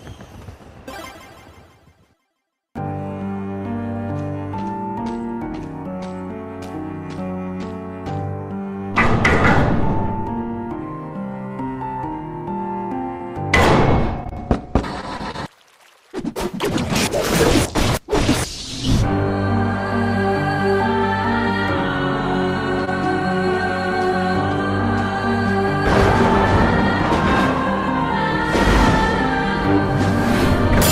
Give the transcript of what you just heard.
(no speech)